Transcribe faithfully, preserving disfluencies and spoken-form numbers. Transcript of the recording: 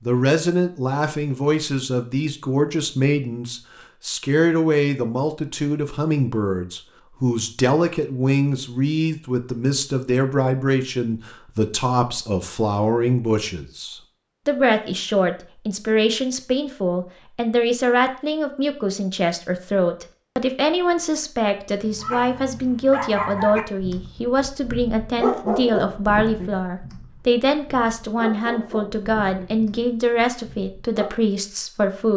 The resonant laughing voices of these gorgeous maidens scared away the multitude of humming birds, whose delicate wings wreathed with the mist of their vibration the tops of flowering bushes. The breath is short, inspirations painful, and there is a rattling of mucus in chest or throat. But if anyone suspect that his wife has been guilty of adultery, he was to bring a tenth deal of barley flour. They then cast one handful to God, and gave the rest of it to the priests for food.